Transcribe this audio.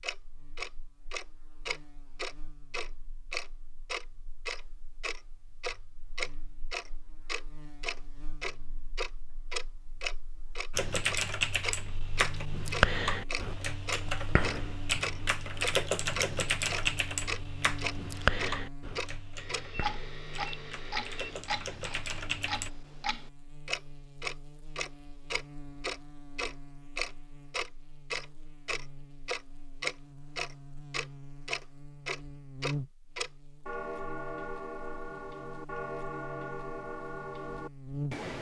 (no speech)